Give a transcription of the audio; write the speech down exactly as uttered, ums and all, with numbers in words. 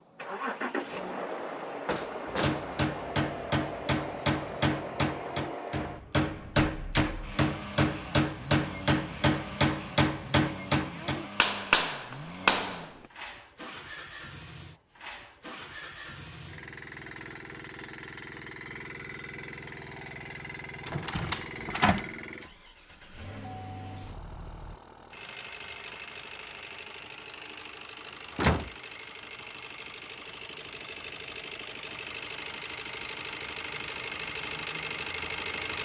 (no speech)